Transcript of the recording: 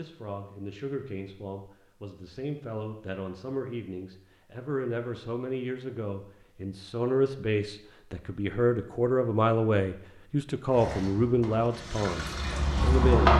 This frog in the sugarcane swamp was the same fellow that on summer evenings, ever and ever so many years ago, in sonorous bass that could be heard a quarter of a mile away, used to call from Reuben Loud's pond, "Bring 'em in."